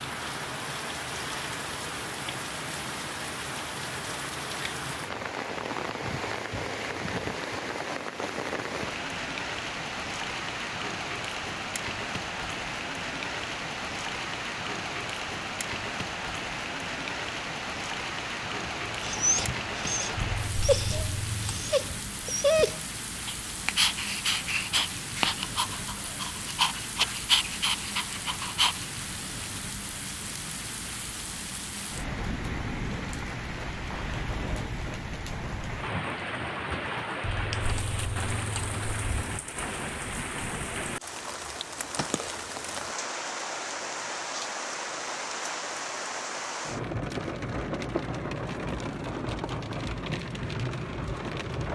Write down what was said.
(no speech)